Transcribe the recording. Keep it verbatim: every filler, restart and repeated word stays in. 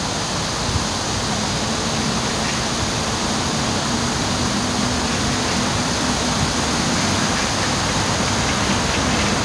(no speech)